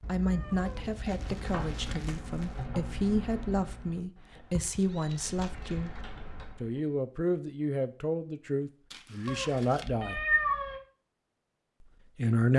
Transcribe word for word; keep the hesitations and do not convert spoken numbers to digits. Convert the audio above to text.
I might not have had the courage to leave him if he had loved me as he once loved you. So you will prove that you have told the truth, and you shall not die. In our